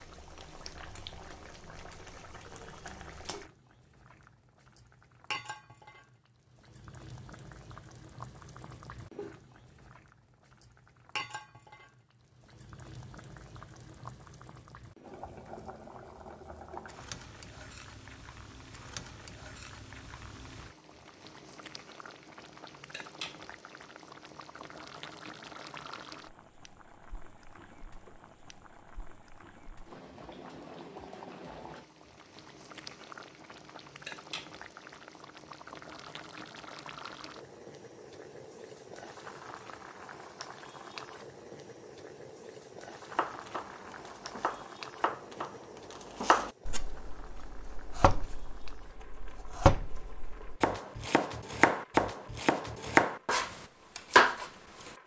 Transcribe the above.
(no speech)